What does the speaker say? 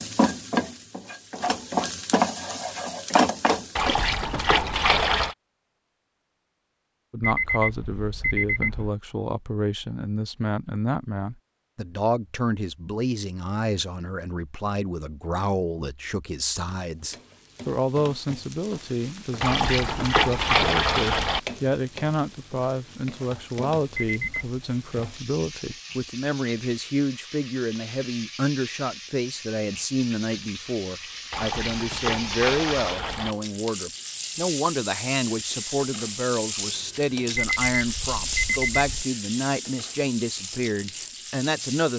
would not cause a diversity of intellectual operation in this man and that man. The dog turned his blazing eyes on her and replied with a growl that shook his sides. For although sensibility does not give incorruptibility, yet it cannot deprive intellectuality of its incorruptibility. With the memory of his huge figure and the heavy, undershot face that I had seen the night before, I could understand very well knowing Wardrop. No wonder the hand which supported the barrels was steady as an iron prop. Go back to the night Miss Jane disappeared, and that's another